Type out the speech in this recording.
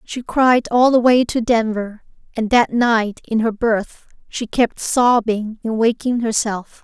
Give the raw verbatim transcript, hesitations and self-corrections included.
She cried all the way to Denver, and that night in her berth, she kept sobbing and waking herself.